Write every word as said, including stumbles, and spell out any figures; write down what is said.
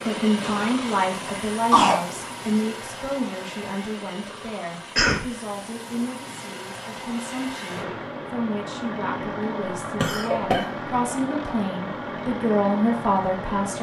The confined life of the lighthouse and the exposure she underwent there resulted in a disease of consumption, from which she rapidly wasted away. Crossing the plain, the girl and her father passed